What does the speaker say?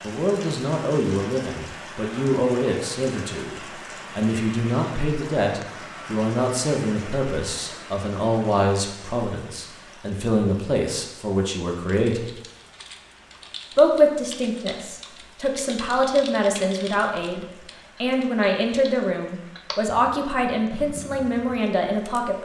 The world does not owe you a living, but you owe it servitude. And if you do not pay the debt, you are not serving the purpose of an all-wise providence and filling the place for which you were created. Spoke with distinctness, took some palliative medicines without aid, and when I entered the room, was occupied in penciling memoranda in a pocket